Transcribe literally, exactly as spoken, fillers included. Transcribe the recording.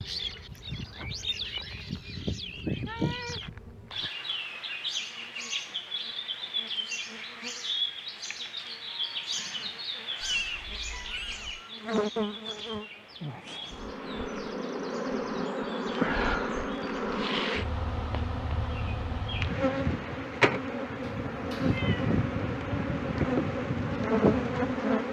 (no speech)